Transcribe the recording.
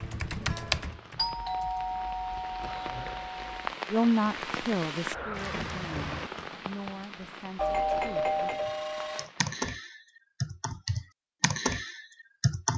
will not kill the spirit flame, nor the sense of truth.